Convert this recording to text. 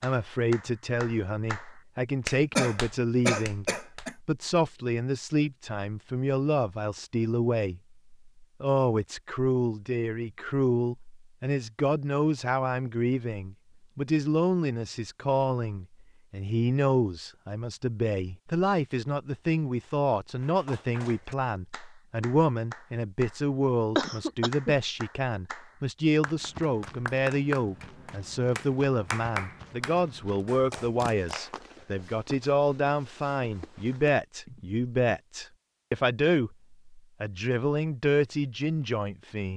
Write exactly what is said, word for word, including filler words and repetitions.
I'm afraid to tell you, honey, I can take no bitter leaving, but softly in the sleep time from your love I'll steal away. Oh, it's cruel, dearie, cruel, and it's God knows how I'm grieving, but his loneliness is calling, and he knows I must obey. The life is not the thing we thought, and not the thing we plan, and woman in a bitter world must do the best she can, must yield the stroke and bear the yoke, and serve the will of man. The gods will work the wires, they've got it all down fine, you bet, you bet. If I do, a drivelling, dirty gin joint fiend.